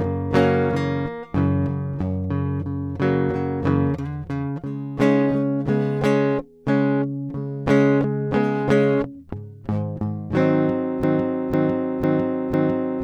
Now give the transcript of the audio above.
(no speech)